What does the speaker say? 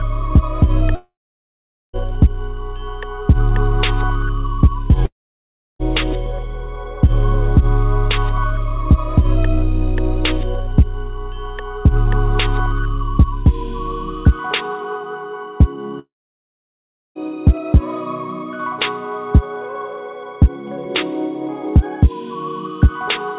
(no speech)